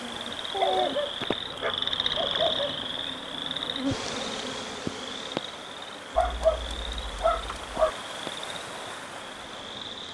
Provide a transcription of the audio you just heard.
(no speech)